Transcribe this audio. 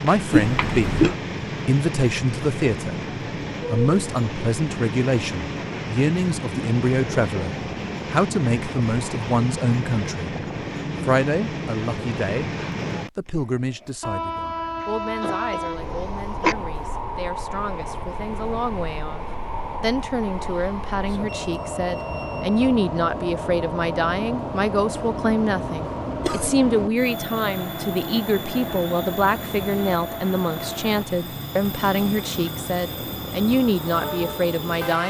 My friend B. Invitation to the theatre. A most unpleasant regulation. Yearnings of the embryo traveller. How to make the most of one's own country. Friday, a lucky day. The pilgrimage decided on. Old men's eyes are like old men's memories. They are strongest for things a long way off. Then turning to her and patting her cheek, said, "And you need not be afraid of my dying. My ghost will claim nothing." It seemed a weary time to the eager people while the black figure knelt and the monks chanted. And patting her cheek, said, "And you need not be afraid of my dying."